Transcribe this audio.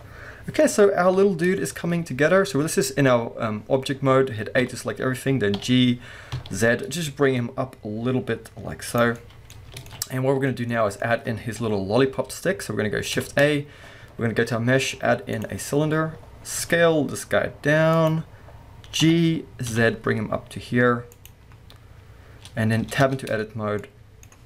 Okay, so our little dude is coming together. So this is in our object mode. Hit A to select everything, then G, Z, just bring him up a little bit like so. And what we're going to do now is add in his little lollipop stick. So we're going to go Shift A, we're going to go to our mesh, add in a cylinder, scale this guy down, G, Z, bring him up to here, and then tab into edit mode,